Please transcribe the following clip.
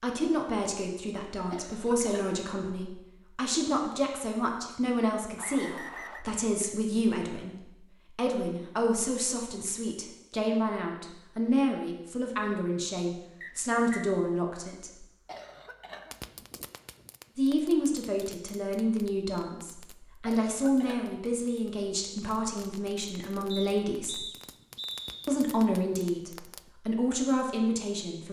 I could not bear to go through that dance before so large a company. I should not object so much if no one else could see. That is, with you, Edwin. Edwin, oh, so soft and sweet. Jane ran out, and Mary, full of anger and shame, slammed the door and locked it. The evening was devoted to learning the new dance, and I saw Mary busily engaged imparting information among the ladies. It was an honour indeed, an autograph invitation for